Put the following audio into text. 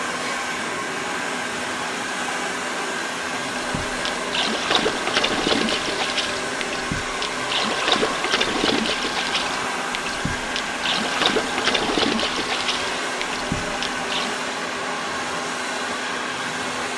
(no speech)